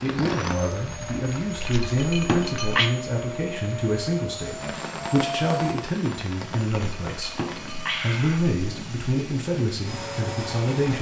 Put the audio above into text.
It will, however, be of use to examine the principle in its application to a single state, which shall be attended to in another place, has been raised between a confederacy and a consolidation.